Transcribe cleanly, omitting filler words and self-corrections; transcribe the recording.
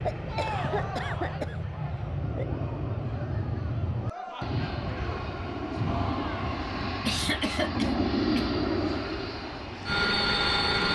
(no speech)